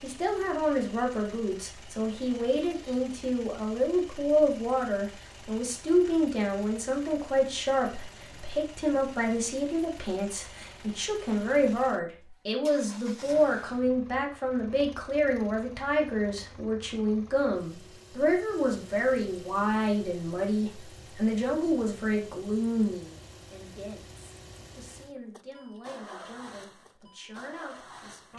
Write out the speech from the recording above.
He still had on his rubber boots, so he waded into a little pool of water and was stooping down when something quite sharp picked him up by the seat of the pants and shook him very hard. It was the boar coming back from the big clearing where the tigers were chewing gum. The river was very wide and muddy, and the jungle was very gloomy and dense. You could see in the dim light of the jungle, but sure enough,